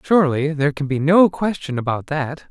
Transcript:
Surely there can be no question about that.